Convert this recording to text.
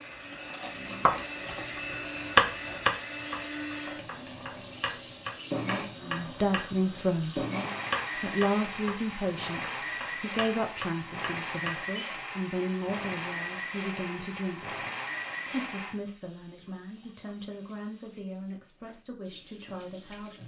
Dazzling throne. At last, losing patience, he gave up trying to seize the vessel, and bending over the whale, he began to drink. This dismissed the learned man. He turned to the Grand Vizier and expressed a wish to try the powder.